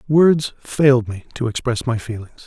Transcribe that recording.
Words failed me to express my feelings.